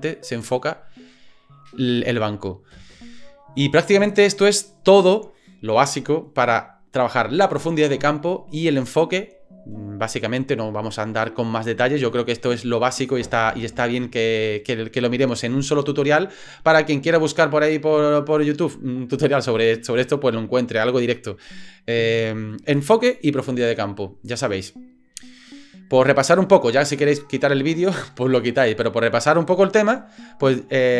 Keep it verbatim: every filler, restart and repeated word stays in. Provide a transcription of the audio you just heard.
se enfoca el banco. Y prácticamente esto es todo lo básico para trabajar la profundidad de campo y el enfoque. Básicamente no vamos a andar con más detalles. Yo creo que esto es lo básico y está, y está bien que, que, que lo miremos en un solo tutorial. Para quien quiera buscar por ahí por, por YouTube un tutorial sobre, sobre esto, pues lo encuentre, algo directo. Eh, enfoque y profundidad de campo, ya sabéis. Por repasar un poco, ya si queréis quitar el vídeo, pues lo quitáis. Pero por repasar un poco el tema, pues... Eh,